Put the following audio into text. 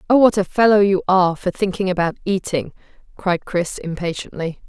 "Oh, what a fellow you are for thinking about eating," cried Chris impatiently.